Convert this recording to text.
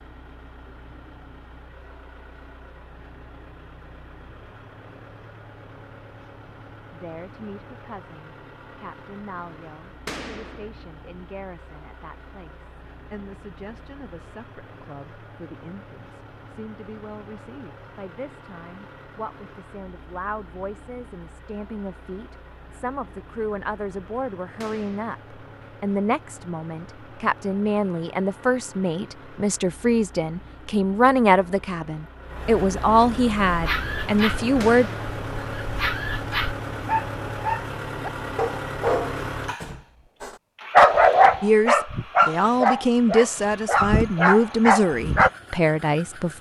There to meet her cousin, Captain Malyo, who was stationed in garrison at that place. And the suggestion of a separate club for the infants seemed to be well received. By this time, what with the sound of loud voices and the stamping of feet, some of the crew and others aboard were hurrying up. And the next moment, Captain Manley and the first mate, Mr. Freesden, came running out of the cabin. It was all he had, and the few words... Years, they all became dissatisfied and moved to Missouri. Paradise before